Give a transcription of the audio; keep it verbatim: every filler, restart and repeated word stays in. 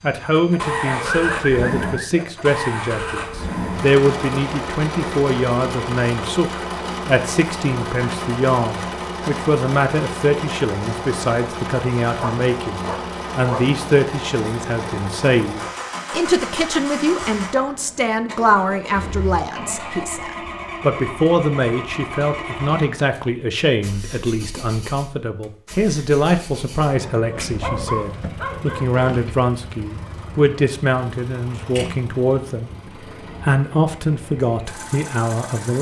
At home it had been so clear that for six dressing jackets there would be needed twenty-four yards of named sook at sixteen pence the yarn, which was a matter of thirty shillings besides the cutting out and making, and these thirty shillings have been saved. "Into the kitchen with you, and don't stand glowering after lads," he said. But before the maid she felt, if not exactly ashamed, at least uncomfortable. "Here's a delightful surprise, Alexei," she said, looking round at Vronsky, who had dismounted and was walking towards them, and often forgot the hour of the